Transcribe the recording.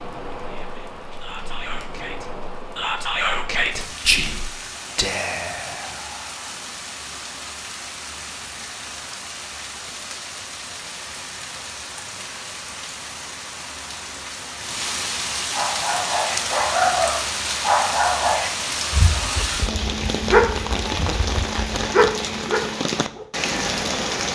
(no speech)